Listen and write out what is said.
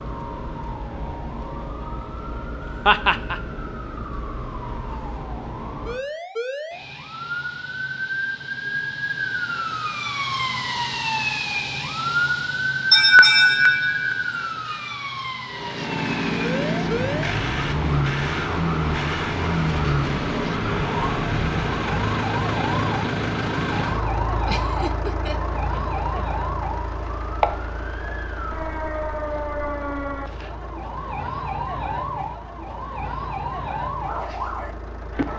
(no speech)